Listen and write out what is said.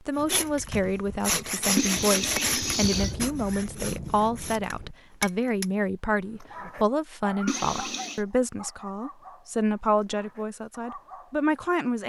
The motion was carried without a dissenting voice, and in a few moments they all set out, a very merry party, full of fun and frolic. "For a business call," said an apologetic voice outside. "But my client was